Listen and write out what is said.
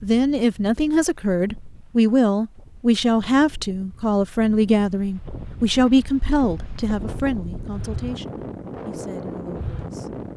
Then, if nothing has occurred, we shall have to call a friendly gathering. We shall be compelled to have a friendly consultation," he said in a low voice.